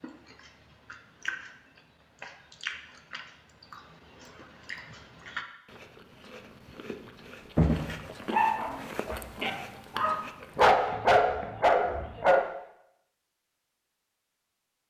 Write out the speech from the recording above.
(no speech)